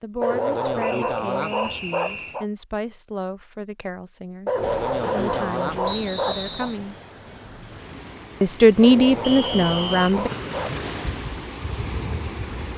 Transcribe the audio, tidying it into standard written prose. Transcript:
The board was spread with ale and cheese, and spiced loaf for the carol singers, and the time drew near for their coming. They stood knee-deep in the snow round the